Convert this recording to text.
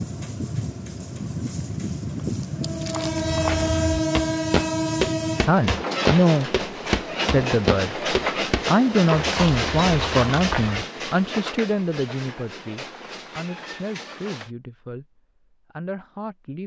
Son, no, said the bird. I do not sing twice for nothing. And she stood under the juniper tree, and it smelled so beautiful, and her heart leaped